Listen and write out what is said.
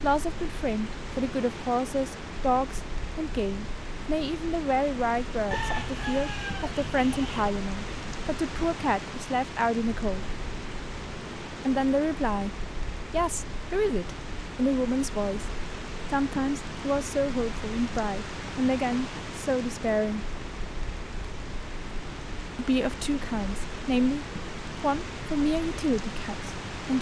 Loss of good friend, for the good of horses, dogs, and game, nay, even the very wild birds of the field have their friends in Parliament, but the poor cat is left out in the cold. And then the reply, "Yes, who is it?" in a woman's voice. Sometimes he was so hopeful and bright, and again so despairing. Be of two kinds, namely, one for mere utility cats, and